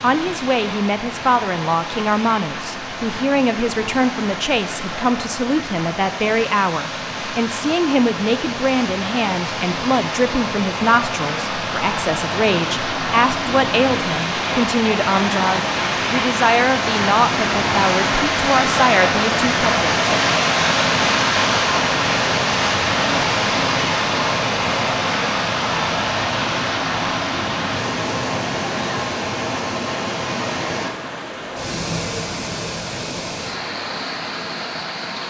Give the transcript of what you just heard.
On his way he met his father-in-law, King Armanos, who, hearing of his return from the chase, had come to salute him at that very hour. And seeing him with naked brand in hand and blood dripping from his nostrils, for excess of rage, asked what ailed him. Continued Amjad, "We desire of thee naught but that thou repeat to our sire these 2 couplets."